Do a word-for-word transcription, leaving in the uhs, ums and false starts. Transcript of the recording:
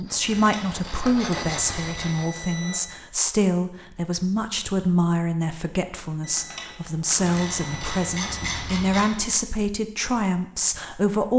She might not approve of their spirit in all things, still there was much to admire in their forgetfulness of themselves in the present, in their anticipated triumphs over all